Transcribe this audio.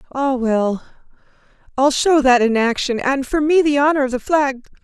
Oh well, I'll show that in action, and for me the honor of the flag.